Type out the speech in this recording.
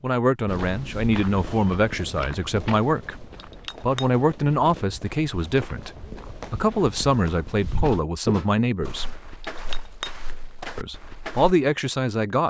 When I worked on a ranch, I needed no form of exercise except my work. But when I worked in an office, the case was different. A couple of summers I played polo with some of my neighbors. All the exercise I got